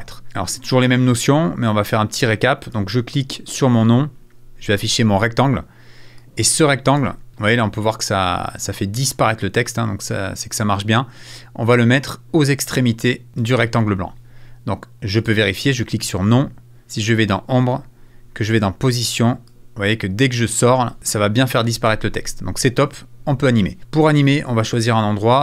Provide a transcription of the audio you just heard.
Alors c'est toujours les mêmes notions, mais on va faire un petit récap. Donc je clique sur mon nom, je vais afficher mon rectangle. Et ce rectangle, vous voyez là on peut voir que ça fait disparaître le texte, hein, donc c'est que ça marche bien. On va le mettre aux extrémités du rectangle blanc. Donc je peux vérifier, je clique sur nom. Si je vais dans ombre, que je vais dans position, vous voyez que dès que je sors, ça va bien faire disparaître le texte. Donc c'est top, on peut animer. Pour animer, on va choisir un endroit.